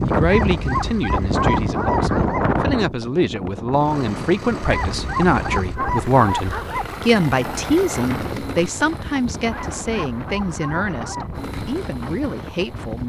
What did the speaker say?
He gravely continued in his duties at boxing, filling up his leisure with long and frequent practice in archery with Warrington. Again, by teasing, they sometimes get to saying things in earnest, even really hateful